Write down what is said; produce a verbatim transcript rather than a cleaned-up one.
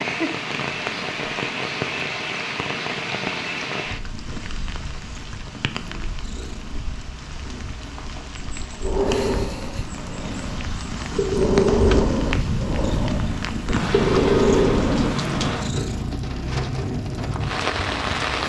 (no speech)